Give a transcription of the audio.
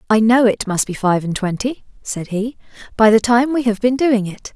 "I know it must be 5 and 20, said he, by the time we have been doing it.